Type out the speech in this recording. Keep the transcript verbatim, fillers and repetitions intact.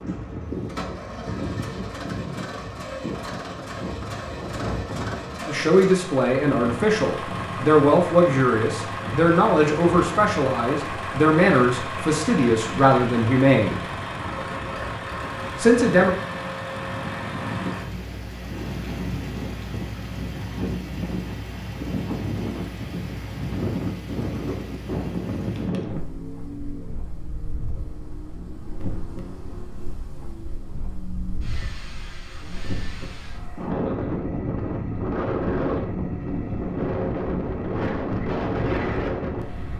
Showy display and artificial, their wealth luxurious, their knowledge over-specialized, their manners fastidious rather than humane. Since a dem-